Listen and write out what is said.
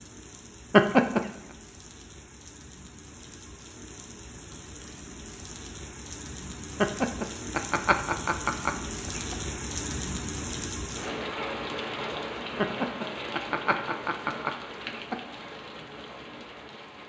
(no speech)